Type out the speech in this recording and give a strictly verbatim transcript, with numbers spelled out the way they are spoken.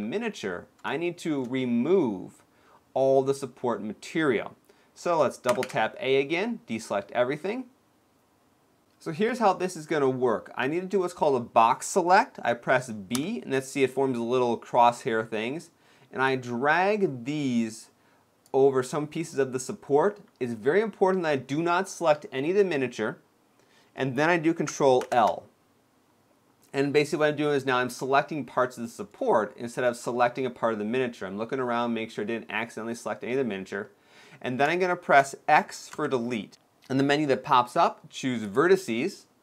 miniature, I need to remove all the support material. So let's double tap A again, deselect everything. So here's how this is going to work. I need to do what's called a box select. I press B, and let's see, it forms little crosshair things. And I drag these over some pieces of the support. It's very important that I do not select any of the miniature. And then I do control L. And basically what I'm doing is now I'm selecting parts of the support instead of selecting a part of the miniature. I'm looking around, make sure I didn't accidentally select any of the miniature. And then I'm going to press X for delete. In the menu that pops up, choose vertices.